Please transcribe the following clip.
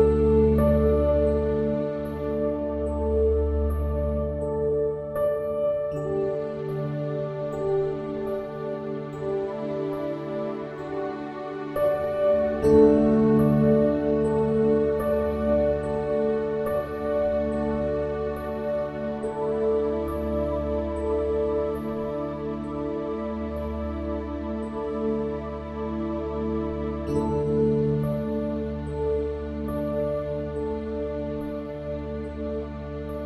(no speech)